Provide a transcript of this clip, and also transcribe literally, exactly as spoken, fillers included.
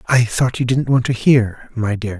I thought you didn't want to hear, my dear.